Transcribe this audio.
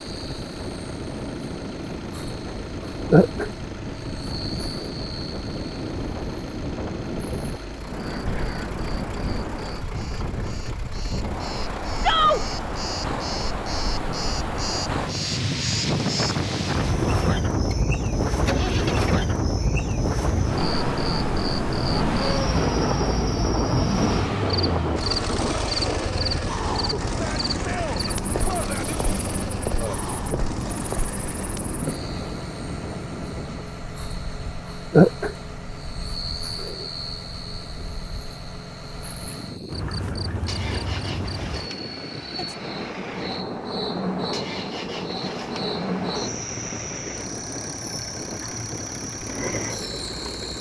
(no speech)